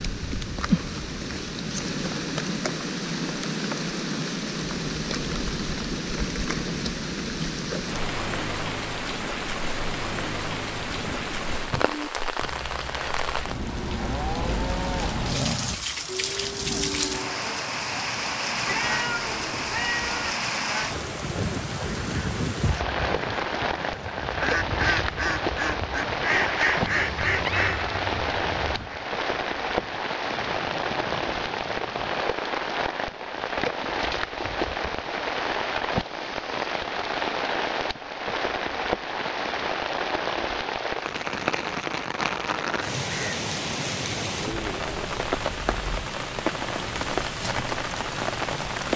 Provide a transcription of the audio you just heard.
(no speech)